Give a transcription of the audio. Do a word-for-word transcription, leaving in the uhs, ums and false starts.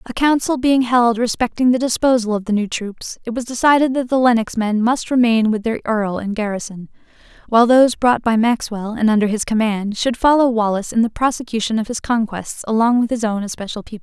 A council being held respecting the disposal of the new troops, it was decided that the Lennox men must remain with their earl in garrison, while those brought by Maxwell and under his command should follow Wallace in the prosecution of his conquests along with his own especial people.